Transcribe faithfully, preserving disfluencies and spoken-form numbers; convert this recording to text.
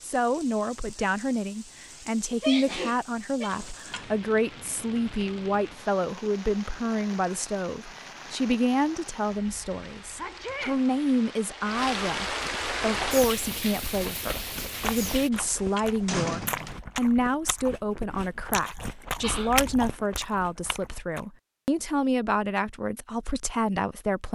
So Nora put down her knitting, and taking the cat on her lap, a great sleepy white fellow who had been purring by the stove, she began to tell them stories. Her name is Ivra. Of course he can't play with her. There was a big sliding door, and now stood open on a crack, just large enough for a child to slip through. When you tell me about it afterwards, I'll pretend I was there playing.